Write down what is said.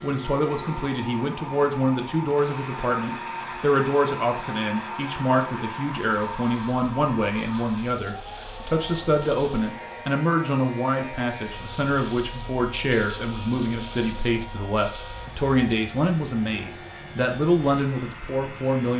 When his toilet was completed, he went towards one of the 2 doors of his apartment. There were doors at opposite ends, each marked with a huge arrow pointing one way and one the other. He touched the stud to open it, and emerged on a wide passage, the center of which bore chairs and was moving at a steady pace to the left. Victorian days, London was a maze. That little London with its poor 4 million